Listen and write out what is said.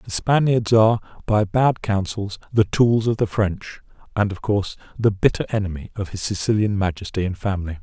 The Spaniards are, by bad counsels, the tools of the French, and of course the bitter enemy of His Sicilian Majesty and family.